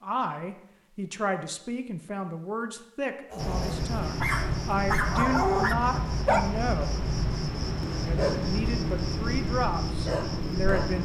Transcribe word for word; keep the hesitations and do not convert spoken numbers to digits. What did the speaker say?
I, he tried to speak and found the words thick upon his tongue. I do not know. It had needed but three drops, and there had been